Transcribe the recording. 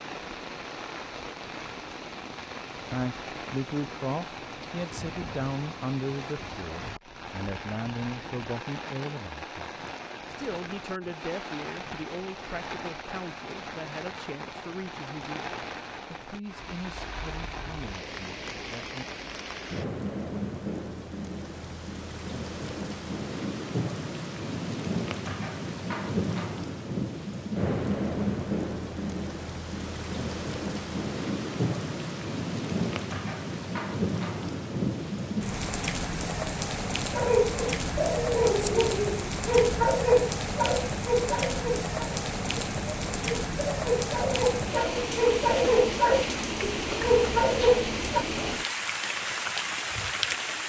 As little craft, he had settled down under the driftwood, and at landing forgotten all about it. Still, he turned a deaf ear to the only practical counsel that had a chance for reaching his ear. The trees in his study hummed to it that night.